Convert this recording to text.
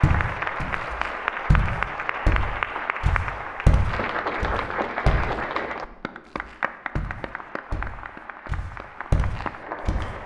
(no speech)